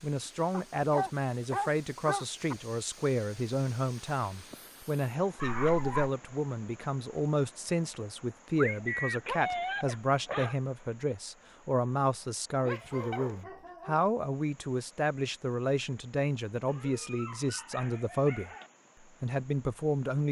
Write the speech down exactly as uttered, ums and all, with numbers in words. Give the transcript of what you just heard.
when a strong adult man is afraid to cross a street or a square of his own hometown, when a healthy, well-developed woman becomes almost senseless with fear because a cat has brushed the hem of her dress or a mouse has scurried through the room. How are we to establish the relation to danger that obviously exists under the phobia and had been performed only